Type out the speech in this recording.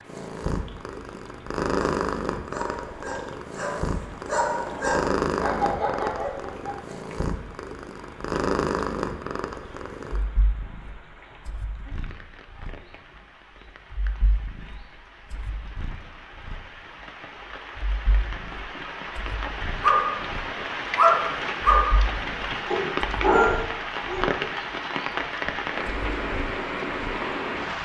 (no speech)